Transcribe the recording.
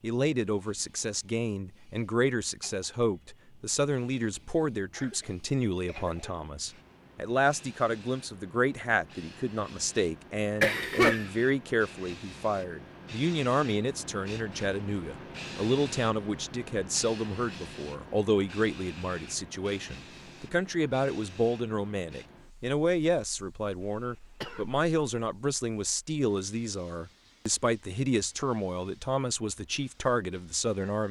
Elated over success gained and greater success hoped, the Southern leaders poured their troops continually upon Thomas. At last he caught a glimpse of the great hat that he could not mistake, and, aiming very carefully, he fired. The Union Army in its turn entered Chattanooga, a little town of which Dick had seldom heard before, although he greatly admired its situation. The country about it was bold and romantic. "In a way, yes," replied Warner, "but my hills are not bristling with steel as these are." Despite the hideous turmoil, that Thomas was the chief target of the Southern army.